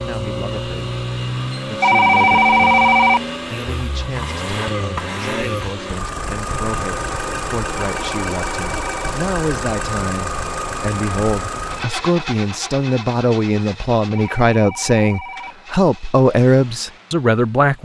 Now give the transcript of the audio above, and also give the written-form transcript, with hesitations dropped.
Now he'd love a thing. But she loathed it. And when he chanced to turn towards her and throw her, forthright she left him. Now is thy time. And behold, a scorpion stung the Badawi in the palm, and he cried out, saying, "Help, O Arabs!" It's a rather black